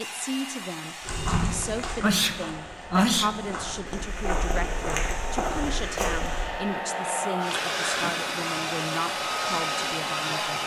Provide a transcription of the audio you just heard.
It seemed to them to be so fitting thing that Providence should interfere directly to punish a town in which the sins of the Scarlet Woman were not called to be abominable.